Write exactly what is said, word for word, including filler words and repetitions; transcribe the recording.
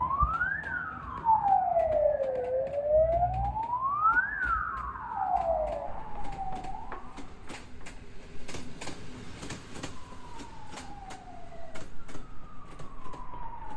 (no speech)